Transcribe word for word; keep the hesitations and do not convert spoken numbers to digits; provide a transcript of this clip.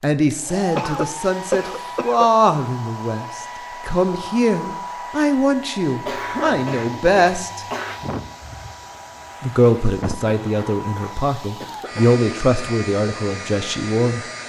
And he said to the sunset far in the west, "Come here, I want you, I know best." The girl put it beside the other in her pocket, the only trustworthy article of dress she wore.